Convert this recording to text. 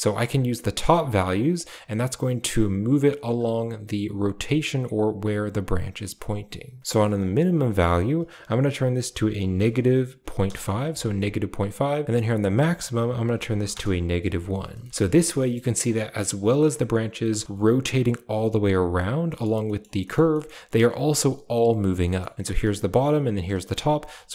So I can use the top values, and that's going to move it along the rotation or where the branch is pointing. So on the minimum value, I'm going to turn this to a -0.5, so -0.5, and then here on the maximum, I'm going to turn this to a -1. So this way you can see that as well as the branches rotating all the way around along with the curve, they are also all moving up. And so here's the bottom and then here's the top. So